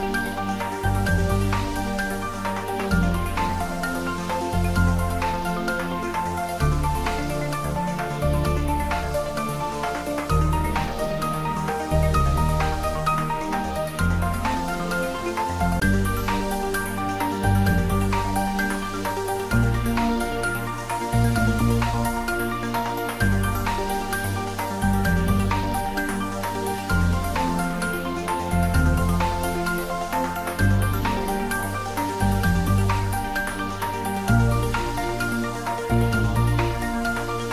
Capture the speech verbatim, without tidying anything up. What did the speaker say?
(no speech)